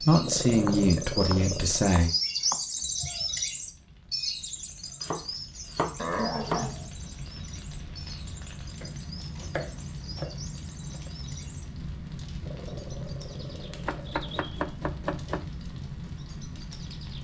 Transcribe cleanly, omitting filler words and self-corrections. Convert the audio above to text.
Not seeing yet what he had to say.